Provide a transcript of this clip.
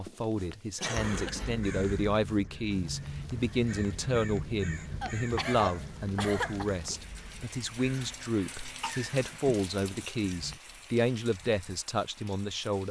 folded, his hands extended over the ivory keys, he begins an eternal hymn, the hymn of love and immortal rest. But his wings droop, his head falls over the keys. The angel of death has touched him on the shoulder.